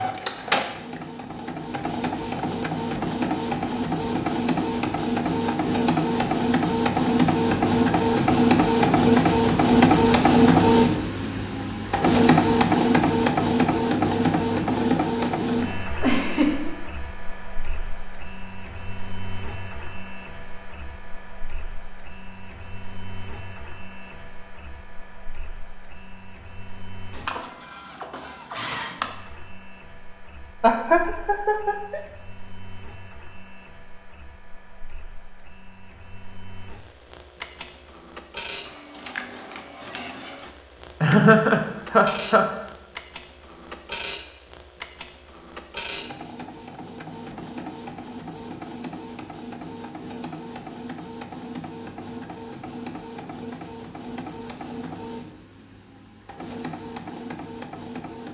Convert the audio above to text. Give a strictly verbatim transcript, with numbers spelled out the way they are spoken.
(no speech)